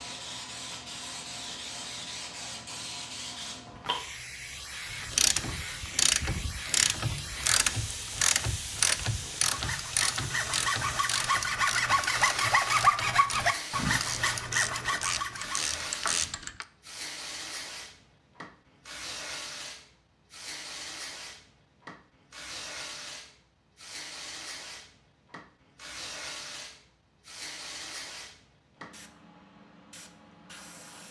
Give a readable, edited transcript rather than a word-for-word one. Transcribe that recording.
(no speech)